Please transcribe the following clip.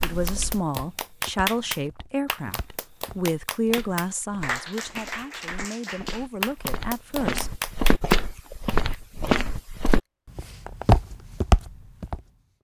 It was a small, shuttle-shaped aircraft, with clear glass sides which had actually made them overlook it at first.